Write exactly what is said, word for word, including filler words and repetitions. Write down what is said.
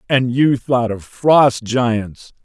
And you thought of frost giants.